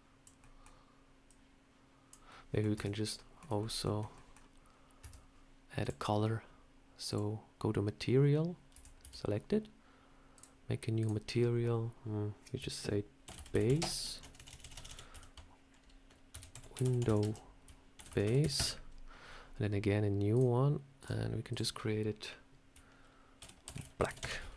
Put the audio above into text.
Maybe we can just also add a color. So go to material, select it, make a new material. You just say base, window base, and then again a new one, and we can just create it black.